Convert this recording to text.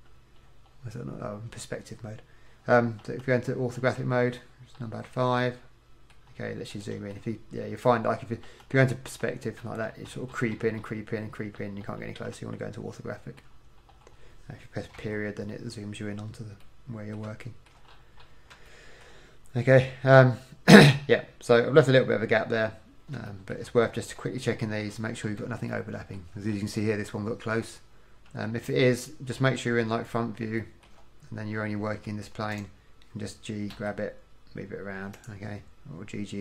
perspective mode. So if you go into orthographic mode, it's numpad 5. Okay, lets you zoom in. You find like if you go into perspective like that, you sort of creep in and creep in and creep in. You can't get any closer. You want to go into orthographic. If you press period, then it zooms you in onto where you're working. Okay, yeah. So I've left a little bit of a gap there, but it's worth just quickly checking these, make sure you've got nothing overlapping. As you can see here, this one got close. If it is, just make sure you're in like front view, and then you're only working this plane. And just G, grab it, move it around. Okay, or GG.